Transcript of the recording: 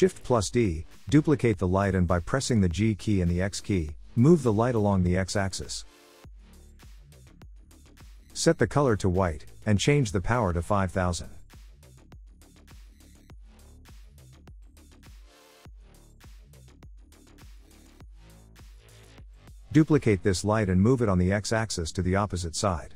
Shift+D, duplicate the light, and by pressing the G key and the X key, move the light along the X-axis. Set the color to white, and change the power to 5000. Duplicate this light and move it on the X-axis to the opposite side.